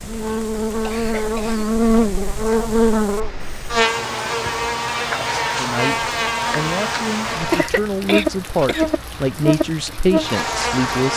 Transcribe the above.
And watching the eternal woods apart, like nature's patient, sleepless